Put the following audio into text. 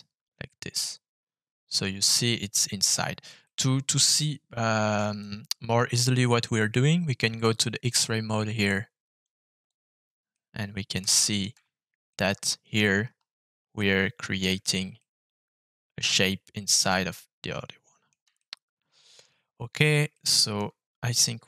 like this. So you see it's inside. To see more easily what we are doing, we can go to the X-ray mode here. And we can see that here we are creating a shape inside of the other one. Okay, so I think